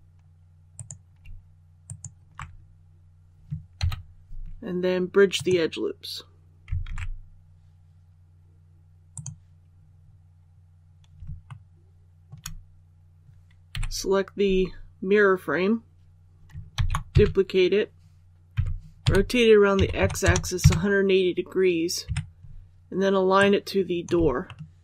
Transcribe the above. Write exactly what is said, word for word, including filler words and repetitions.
And then bridge the edge loops. Select the mirror frame, duplicate it, rotate it around the x-axis one hundred eighty degrees, and then align it to the door.